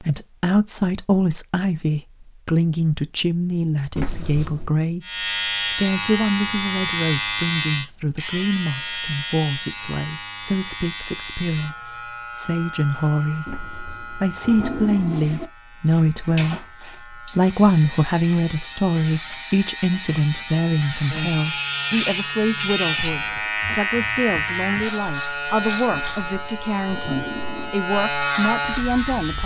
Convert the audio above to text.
and outside all is ivy, clinging to chimney lattice gable grey. Scarcely one little red rose springing through the green moss can force its way. So speaks experience, sage and hoary. I see it plainly, know it well, like one who, having read a story, each incident therein can tell. The Eversley's Widowhood, Douglas Dale's Lonely Life, are the work of Victor Carrington, a work not to be undone